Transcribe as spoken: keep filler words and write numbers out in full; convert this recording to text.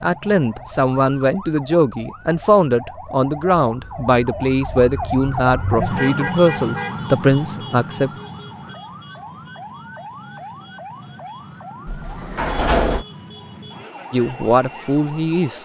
At length, someone went to the jogi and found it on the ground by the place where the queen had prostrated herself. The prince accepted. You, what a fool he is!